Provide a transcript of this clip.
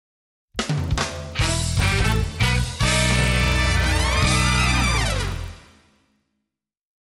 (no speech)